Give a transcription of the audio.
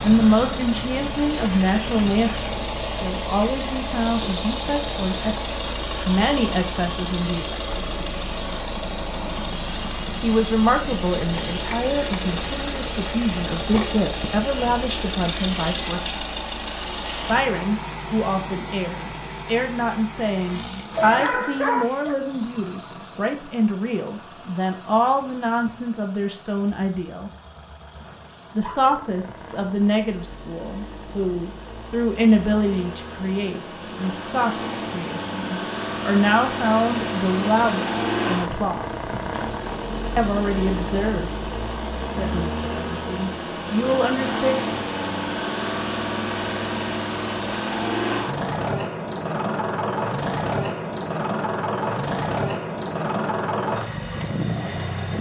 And the most enchanting of natural landscapes will always be found a defect or an excess. Many excesses and defects. He was remarkable in the entire and continuous profusion of good gifts ever lavished upon him by fortune. Byron, who often erred not in saying, "I've seen more living beauty, ripe and real, than all the nonsense of their stone ideal." The sophists of the negative school, who, through inability to create and scoff at creation, are now found the loudest in applause. "I have already observed," said Mr. Edison. "You will understand."